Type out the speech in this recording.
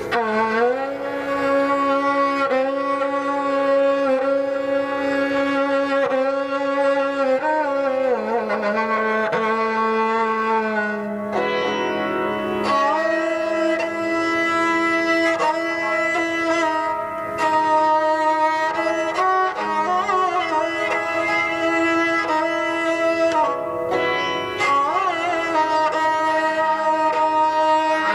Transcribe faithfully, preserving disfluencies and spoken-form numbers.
(no speech)